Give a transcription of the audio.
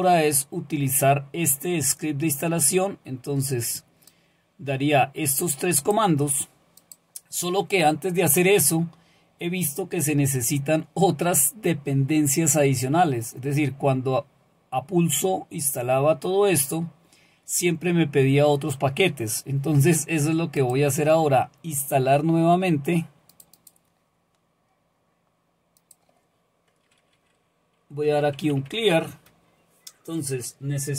Ahora es utilizar este script de instalación. Entonces daría estos 3 comandos, solo que antes de hacer eso he visto que se necesitan otras dependencias adicionales. Es decir, cuando a pulso instalaba todo esto, siempre me pedía otros paquetes. Entonces eso es lo que voy a hacer ahora, instalar nuevamente. Voy a dar aquí un clear. Entonces necesito